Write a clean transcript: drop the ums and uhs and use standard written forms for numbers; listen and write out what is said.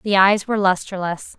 The eyes were lusterless.